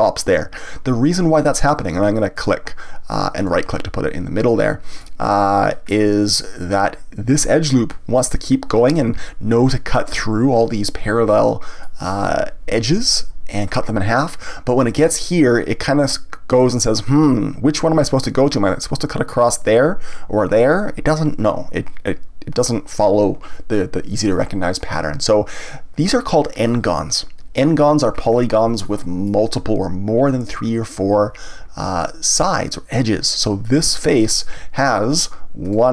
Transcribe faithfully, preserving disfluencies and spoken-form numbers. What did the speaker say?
stops there. The reason why that's happening, and I'm going to click uh, and right click to put it in the middle there, uh, is that this edge loop wants to keep going and know to cut through all these parallel uh, edges and cut them in half. But when it gets here, it kind of goes and says, hmm, which one am I supposed to go to? Am I supposed to cut across there or there? It doesn't know. It, it, it doesn't follow the, the easy to recognize pattern. So these are called n-gons. N-gons are polygons with multiple or more than three or four uh, sides or edges. So this face has one